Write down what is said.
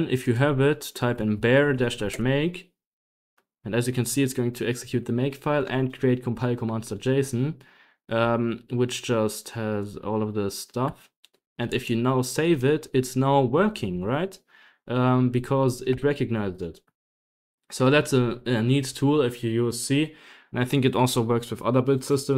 If you have it, type in bear --make, and as you can see, it's going to execute the make file and create compile commands.json, which just has all of this stuff. And if you now save it, it's now working, right? Because it recognized it. So that's a neat tool if you use C. And I think it also works with other build systems.